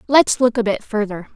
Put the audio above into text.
Let's look a bit further.